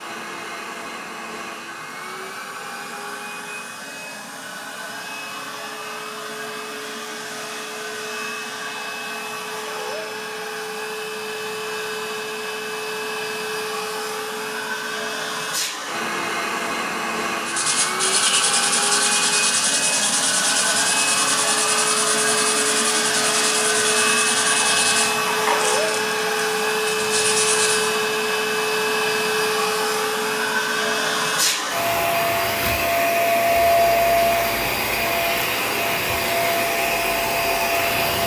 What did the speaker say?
(no speech)